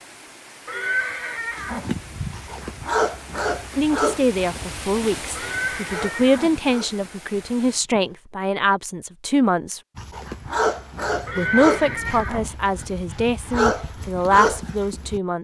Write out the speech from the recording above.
Needing to stay there for 4 weeks, with the declared intention of recruiting his strength by an absence of 2 months, with no fixed purpose as to his destiny for the last of those 2 months.